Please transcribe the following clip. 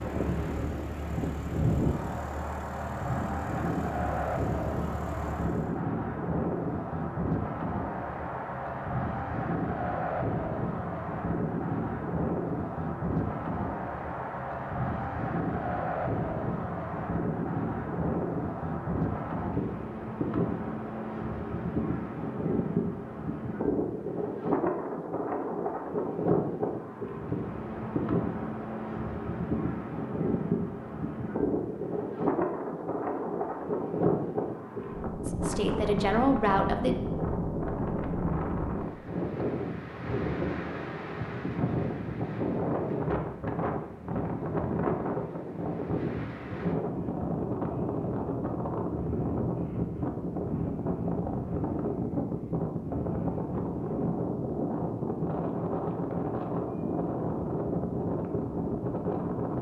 State that a general route of the